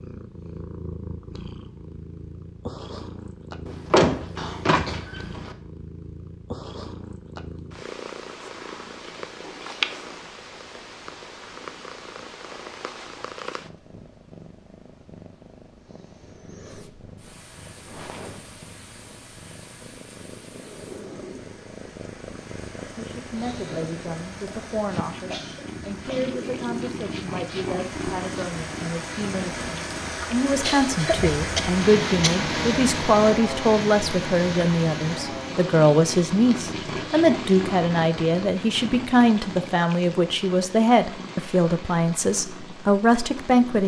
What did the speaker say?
Connected, Lady Jones, with the Foreign Office, and feared that the conversation might be led to Patagonia in a few minutes. And he was handsome, too, and good-humored, with these qualities told less with her than the others. The girl was his niece, and the Duke had an idea that he should be kind to the family of which he was the head. The Field Appliances, a rustic banqueting